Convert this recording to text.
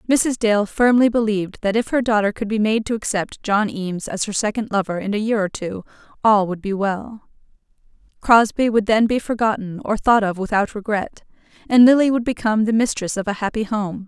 Mrs. Dale firmly believed that if her daughter could be made to accept John Eames as her second lover in a year or two, all would be well. Crosbie would then be forgotten or thought of without regret, and Lily would become the mistress of a happy home.